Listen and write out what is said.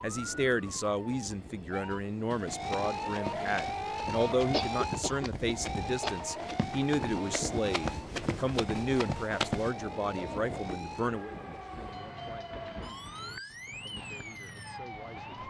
As he stared, he saw a weazened figure under an enormous, broad-brimmed hat, and although he could not discern the face at the distance, he knew that it was Slade, come with a new and perhaps larger body of riflemen to burn away